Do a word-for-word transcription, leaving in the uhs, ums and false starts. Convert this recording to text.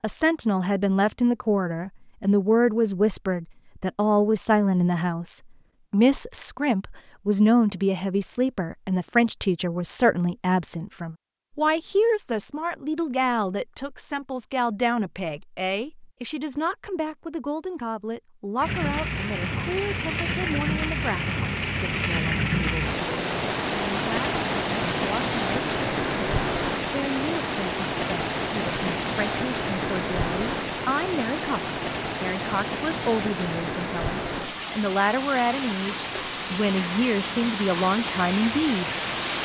A sentinel had been left in the corridor, and the word was whispered that all was silent in the house. Miss Scrimp was known to be a heavy sleeper, and the French teacher was certainly absent from "Why, here's the smart leetle gal that took Semple's gal down a peg, eh? If she does not come back with the golden goblet, lock her out and let her cool her temper till morning in the grass," said the girl on the table. Very new acquaintance then, with apparent frankness and cordiality. "I'm Mary Cox." Mary Cox was older than Ruth and Helen, and the latter were at an age when a year seemed to be a long time indeed.